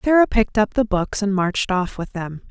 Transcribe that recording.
Thera picked up the books and marched off with them.